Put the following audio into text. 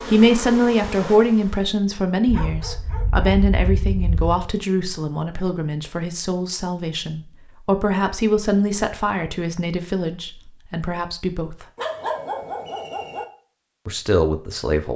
He may suddenly, after hoarding impressions for many years, abandon everything and go off to Jerusalem on a pilgrimage for his soul's salvation. Or perhaps he will suddenly set fire to his native village, and perhaps do both. We're still with the slaveholder.